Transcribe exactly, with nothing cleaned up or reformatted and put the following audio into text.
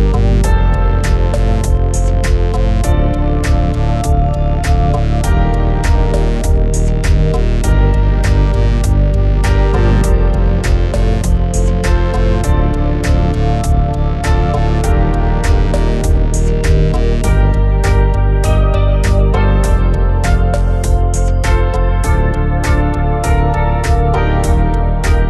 (no speech)